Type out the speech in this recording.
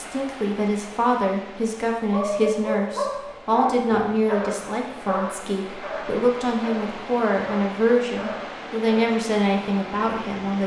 Distinctly that his father, his governess, his nurse, all did not merely dislike Vronsky, but looked on him with horror and aversion, though they never said anything about him on the